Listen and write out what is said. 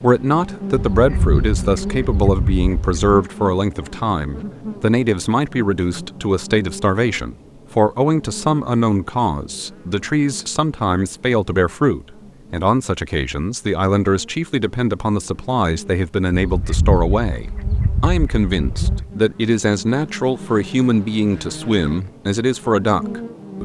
Were it not that the breadfruit is thus capable of being preserved for a length of time, the natives might be reduced to a state of starvation, for owing to some unknown cause, the trees sometimes fail to bear fruit, and on such occasions the islanders chiefly depend upon the supplies they have been enabled to store away. I am convinced that it is as natural for a human being to swim as it is for a duck.